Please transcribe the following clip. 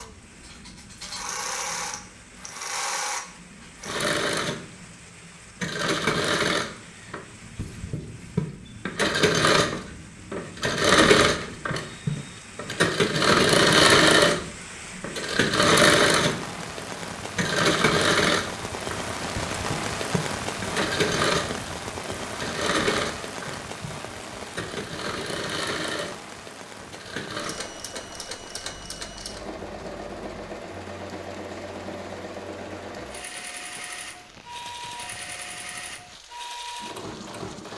(no speech)